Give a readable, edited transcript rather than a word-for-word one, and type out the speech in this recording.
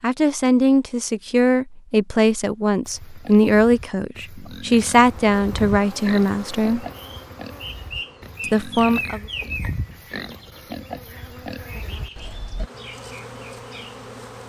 After ascending to secure a place at once in the early coach, she sat down to write to her master. The form of